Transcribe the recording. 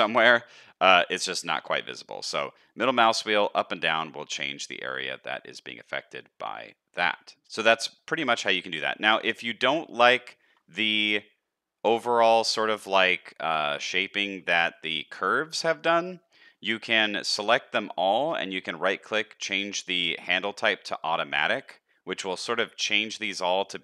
somewhere, it's just not quite visible. So middle mouse wheel up and down will change the area that is being affected by that. So that's pretty much how you can do that. Now, if you don't like the overall sort of like shaping that the curves have done, you can select them all and you can right click, change the handle type to automatic, which will sort of change these all to